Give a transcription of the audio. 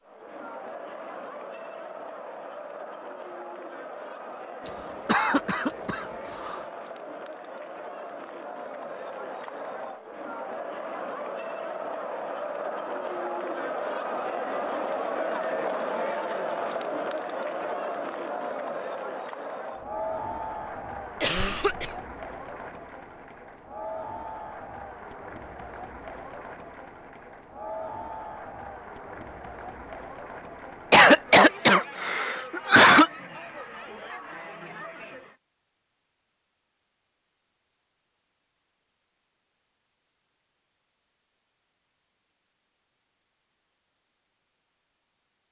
(no speech)